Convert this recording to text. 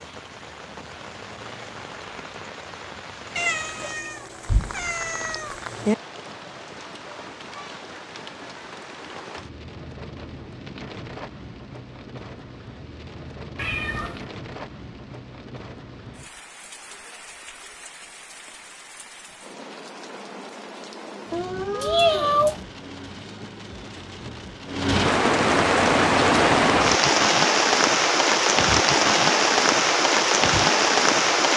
(no speech)